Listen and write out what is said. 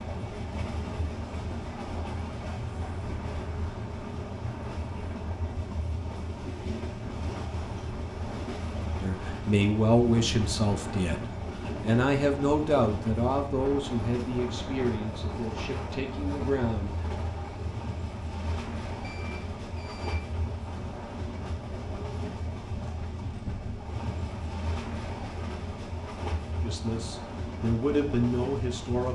May well wish himself dead. And I have no doubt that of those who had the experience of their ship taking the ground, there would have been no historical